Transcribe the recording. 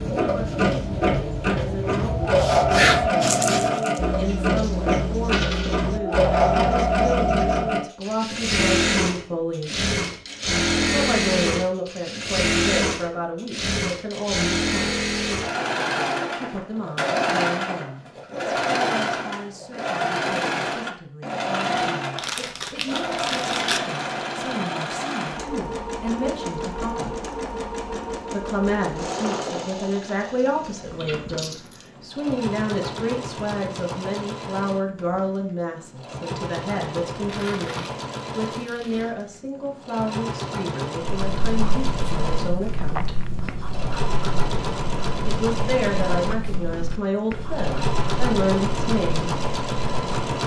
For about a week, so it can always put them on and mentioned to Papa. The Clement seeks it with an exactly opposite way of growth, swinging down its great swags of many-flowered garland masses into the head that's converted, with here and there a single flowering streamer making a tiny beak on its own account. It was there that I recognized my old friend and learned its name.